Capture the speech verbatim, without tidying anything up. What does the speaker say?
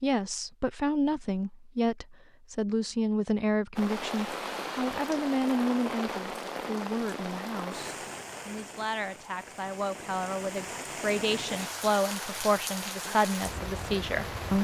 "Yes, but found nothing. Yet," said Lucien with an air of conviction, "however the man and woman entered, they were in the house." In these latter attacks I awoke, however, with a gradation slow in proportion to the suddenness of the seizure.